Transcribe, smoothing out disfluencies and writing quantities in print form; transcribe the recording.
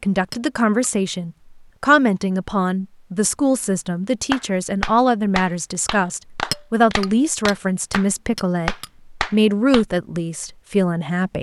conducted the conversation, commenting upon the school system, the teachers, and all other matters discussed, without the least reference to Miss Picolet, made Ruth, at least, feel unhappy.